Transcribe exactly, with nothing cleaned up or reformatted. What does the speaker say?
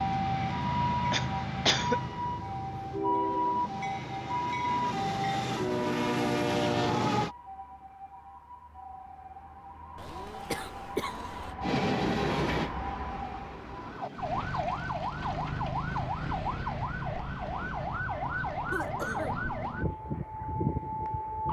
(no speech)